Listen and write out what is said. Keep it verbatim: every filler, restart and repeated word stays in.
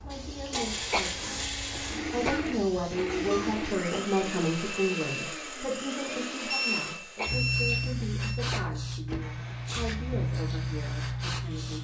My dear Miss, I don't know whether you will have heard of my coming to England, but even if you have not, it would seem to be a surprise to you. My dear over here,